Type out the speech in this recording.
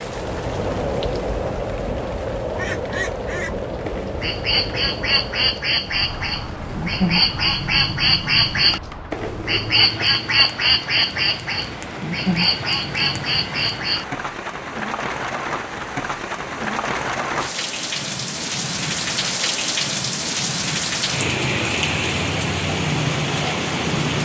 (no speech)